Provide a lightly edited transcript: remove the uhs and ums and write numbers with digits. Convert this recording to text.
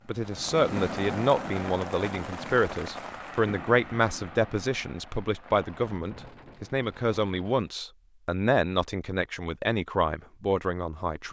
but it is certain that he had not been one of the leading conspirators, for in the great mass of depositions published by the government his name occurs only once, and then not in connection with any crime bordering on high treason.